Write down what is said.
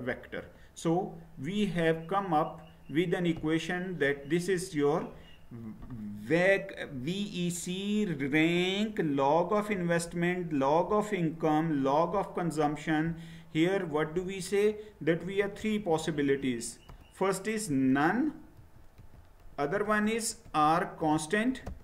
vector. So we have come up with an equation that this is your VEC rank, log of investment, log of income, log of consumption. Here what do we say? That we have three possibilities. First is none, other one is R constant,